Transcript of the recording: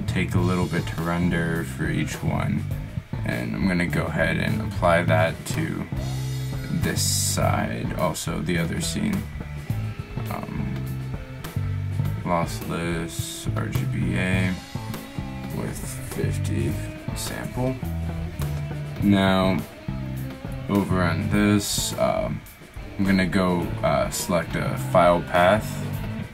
take a little bit to render for each one, and I'm gonna go ahead and apply that to this side, also the other scene. Lossless RGBA with 50 sample. Now over on this, I'm gonna go select a file path